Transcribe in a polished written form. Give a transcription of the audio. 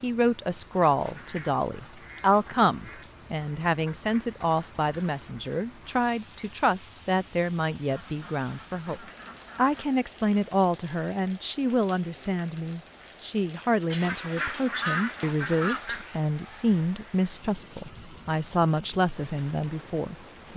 he wrote a scrawl to Dolly, "I'll come," and having sent it off by the messenger, tried to trust that there might yet be ground for hope. "I can explain it all to her, and she will understand me. She hardly meant to reproach him." He reserved and seemed mistrustful. "I saw much less of him than before.